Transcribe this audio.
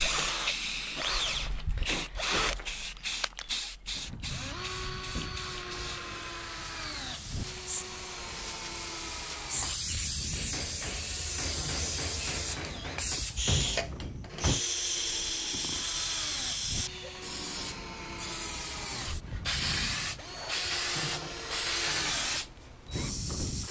(no speech)